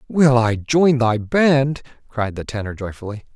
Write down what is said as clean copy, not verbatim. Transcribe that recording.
"Will I join thy band?" cried the tenor joyfully.